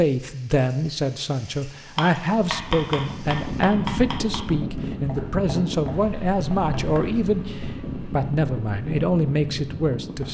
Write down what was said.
faith, then, said Sancho, I have spoken, and am fit to speak in the presence of one as much, or even, but never mind, it only makes it worse to